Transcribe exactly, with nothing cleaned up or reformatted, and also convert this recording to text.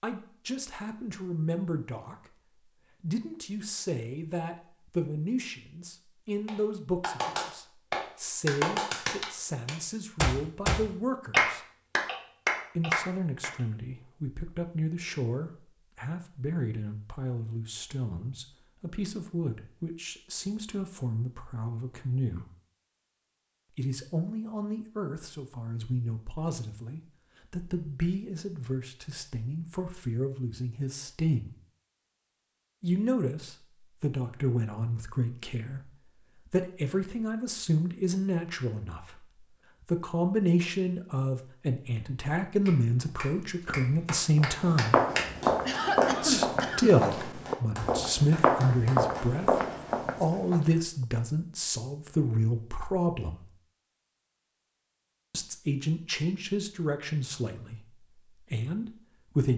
I just happen to remember, Doc, didn't you say that the Venusians, in those books of yours, say that Samus is ruled by the workers? In the southern extremity, we picked up near the shore, half buried in a pile of loose stones, a piece of wood which seems to have formed the prow of a canoe. It is only on the earth, so far as we know positively, that the bee is averse to stinging for fear of losing his sting. You notice, the doctor went on with great care, that everything I've assumed is natural enough. The combination of an ant attack and the man's approach occurring at the same time. Still, muttered Smith under his breath, all this doesn't solve the real problem. The agent changed his direction slightly, and, with a